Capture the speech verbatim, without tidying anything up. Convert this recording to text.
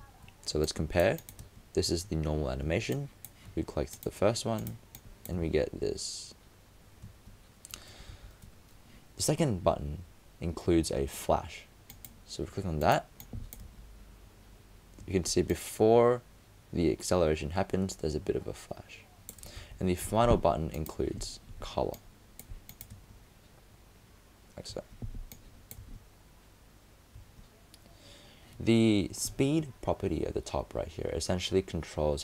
So let's compare. This is the normal animation. We collect the first one, and we get this. The second button includes a flash. So if we click on that, you can see before the acceleration happens, there's a bit of a flash. And the final button includes color. Like so. The speed property at the top right here essentially controls